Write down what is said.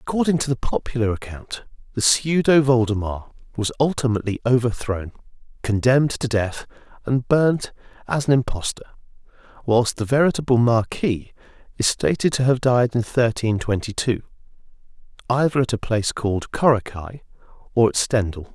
According to the popular account, the pseudo-Voldemort was ultimately overthrown, condemned to death, and burnt as an impostor, whilst the veritable Marquis is stated to have died in 1322, either at a place called Coracai or at Stendhal.